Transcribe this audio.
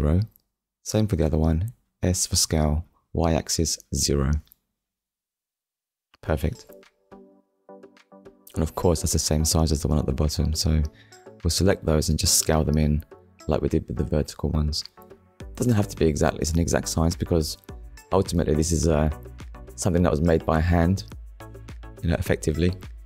0. Same for the other one. S for scale, y-axis 0. Perfect. And of course that's the same size as the one at the bottom, so we'll select those and just scale them in like we did with the vertical ones. Doesn't have to be exactly, it's an exact size because ultimately this is something that was made by hand, you know, effectively.